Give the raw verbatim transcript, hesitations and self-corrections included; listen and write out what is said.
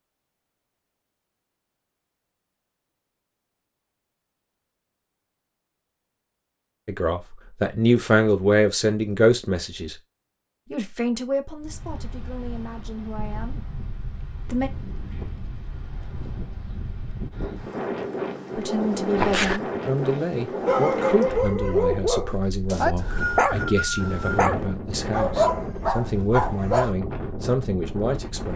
Telegraph, that newfangled way of sending ghost messages. You'd faint away upon the spot if you could only imagine who I am. The men pretending to be begging. Underlay? What could underlie her surprising remark? I guess you never heard about this house. Something worth my knowing, something which might explain